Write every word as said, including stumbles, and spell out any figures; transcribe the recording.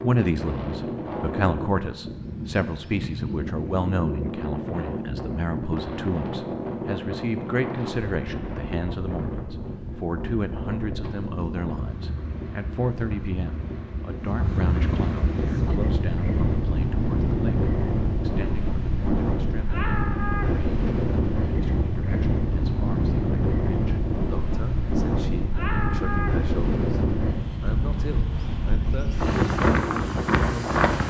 One of these lilies, the Calochortus, several species of which are well known in California as the Mariposa tulips, has received great consideration at the hands of the Mormons, for to it hundreds of them owe their lives. At four thirty p m, a dark brownish cloud appeared close down from the plain towards the lake, extending from the northern extremity of the ravine in an easterly direction as far as the eye could reach. "Doctor," said she, shrugging her shoulders, "I am not ill. I am thirsty."